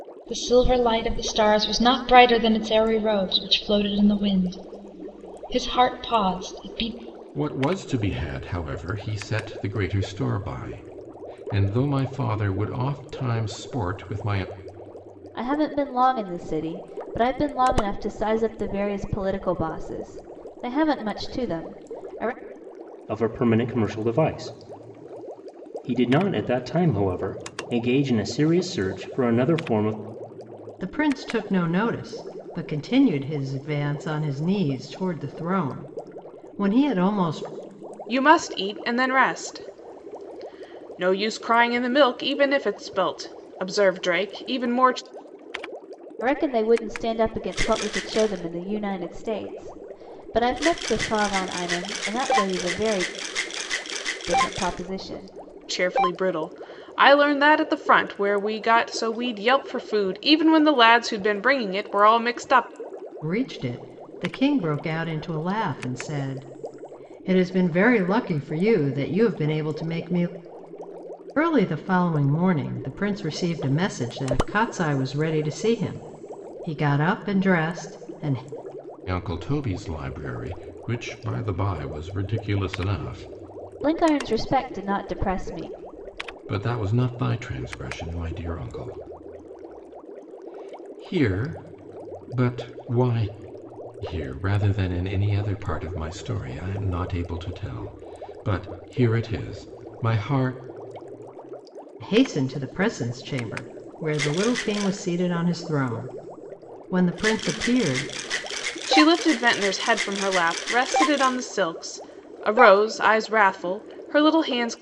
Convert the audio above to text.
The silver light of the stars was not brighter than its airy robes which floated in the wind. His heart paused. It beat. What was to be had, however, he set the greater store by. And though my father would oft times sport with my... I haven't been long in the city, but I've been long enough to size up the various political bosses. They haven't much to them. Of a permanent commercial device. He did not at that time, however, engage in a serious search for another form of... The prince took no notice, but continued his advance on his knees toward the throne. When he had almost... You must eat and then rest. No use crying in the milk, even if it's spilt, observed Drake, even more... I reckon they wouldn't stand up against what we could show them in the United States. But I've met the Frog on Einan, and that lady's a very different proposition. Cheerfully brittle. I learned that at the front, where we got so we'd yelp for food, even when the lads who'd been bringing it were all mixed up. Reached it. The king broke out into a laugh and said, It has been very lucky for you that you have been able to make me... Early the following morning, the prince received a message that Kotzai was ready to see him. He got up and dressed, and... Uncle Toby's library, which, by the by, was ridiculous enough. Blenkiron's respect did not depress me. But that was not thy transgression, my dear uncle. Here, but why here, rather than in any other part of my story, I am not able to tell. But here it is. My heart... Hastened to the presence chamber, where the little king was seated on his throne. When the prince appeared... She lifted Ventnor's head from her lap, rested it on the silks, arose, eyes wrathful, her little hands